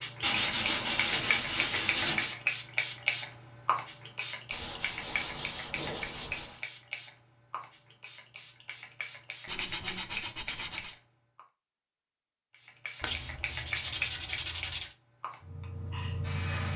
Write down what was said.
(no speech)